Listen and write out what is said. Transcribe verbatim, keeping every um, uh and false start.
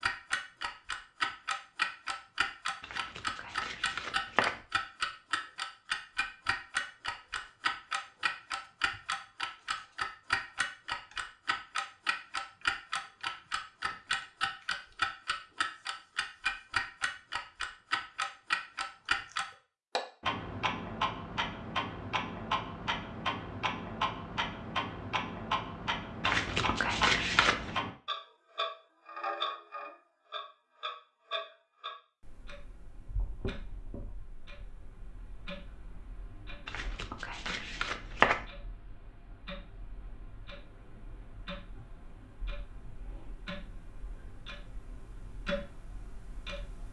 (no speech)